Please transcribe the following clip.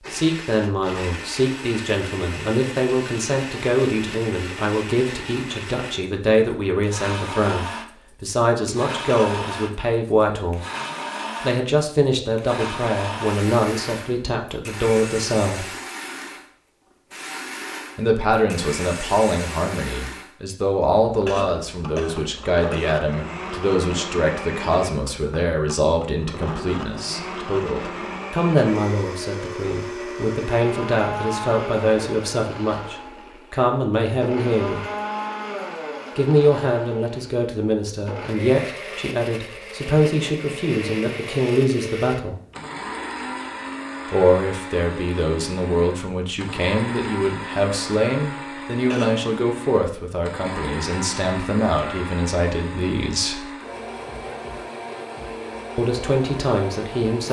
Seek then, my lord, seek these gentlemen, and if they will consent to go with you to England, I will give to each a duchy the day that we reascend the throne, besides as much gold as would pave Whitehall." They had just finished their double prayer when a nun softly tapped at the door of the cell. In the patterns was an appalling harmony, as though all the laws from those which guide the atom to those which direct the cosmos were there resolved into completeness, total. "Come then, my lord," said the Queen, with the painful doubt that is felt by those who have suffered much. "Come, and may heaven hear you. Give me your hand and let us go to the minister, and yet," she added, "suppose he should refuse and that the king loses the battle." "Or if there be those in the world from which you came that you would have slain, then you and I shall go forth with our companies and stamp them out, even as I did these." Orders 20 times that he himself